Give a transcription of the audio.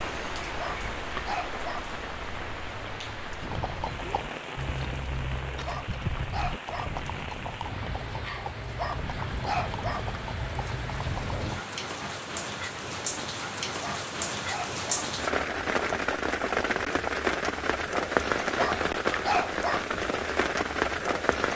(no speech)